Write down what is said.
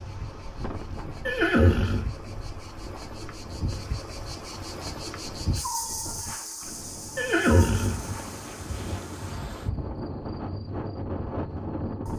(no speech)